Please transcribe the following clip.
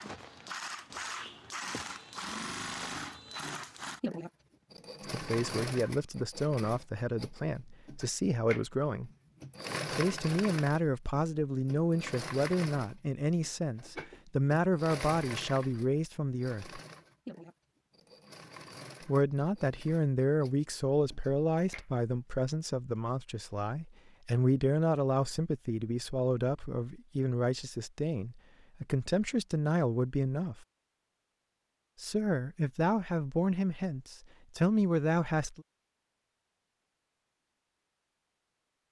The place where he had lifted the stone off the head of the plant to see how it was growing. It is to me a matter of positively no interest whether or not, in any sense, the matter of our bodies shall be raised from the earth. Were it not that here and there a weak soul is paralyzed by the presence of the monstrous lie, and we dare not allow sympathy to be swallowed up of even righteous disdain, a contemptuous denial would be enough. Sir, if thou have borne him hence, tell me where thou hast